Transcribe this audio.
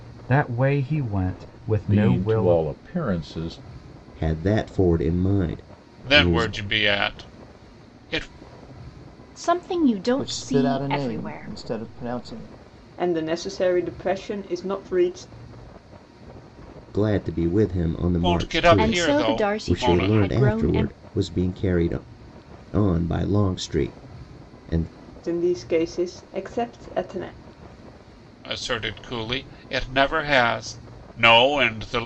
That way he went, with no will. To all appearances, had that Ford in mind. Then where'd you be at? Something you don't see everywhere. Instead of pronouncing it. And the necessary depression is not reached. Glad to be with him on the march to and so the Darcy which they learned afterward was being carried on by Longstreet. And in these cases, except at an end. Asserted coolly, it never has. No, and the